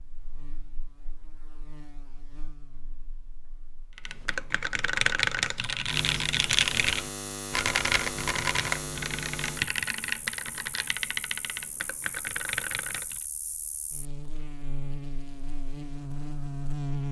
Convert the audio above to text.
(no speech)